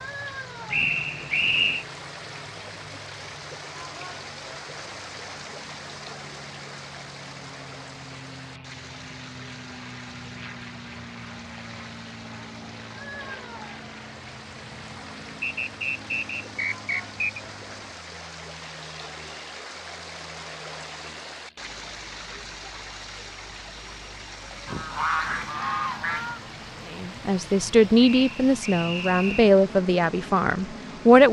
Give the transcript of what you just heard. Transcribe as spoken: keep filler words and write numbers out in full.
As they stood knee-deep in the snow round the bailiff of the Abbey farm, worn at